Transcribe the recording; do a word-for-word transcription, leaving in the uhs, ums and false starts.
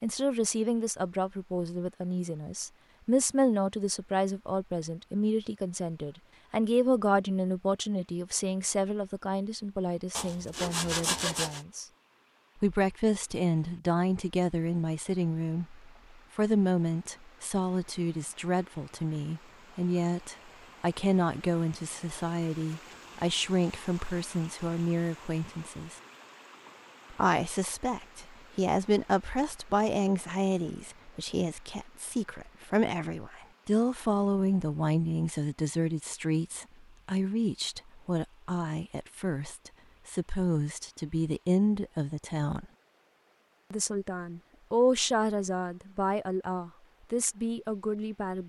Instead of receiving this abrupt proposal with uneasiness, Miss Milner, to the surprise of all present, immediately consented, and gave her guardian an opportunity of saying several of the kindest and politest things upon her ready compliance. We breakfast and dine together in my sitting room. For the moment, solitude is dreadful to me, and yet I cannot go into society. I shrink from persons who are mere acquaintances. I suspect he has been oppressed by anxieties which he has kept secret from everyone. Still following the windings of the deserted streets, I reached what I at first supposed to be the end of the town. The Sultan, O Shahrazad, by Allah, this be a goodly parable